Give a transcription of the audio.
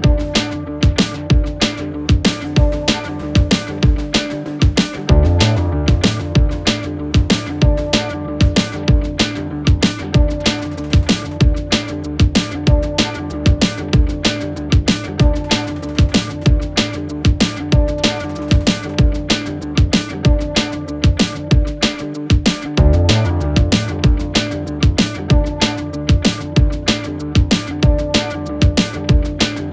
(no speech)